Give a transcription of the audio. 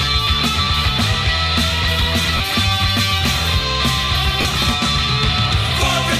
(no speech)